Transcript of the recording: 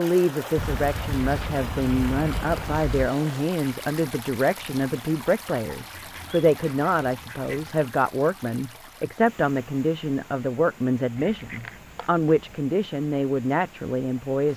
I believe that this erection must have been run up by their own hands under the direction of the 2 bricklayers, for they could not, I suppose, have got workmen, except on the condition of the workman's admission, on which condition they would naturally employ a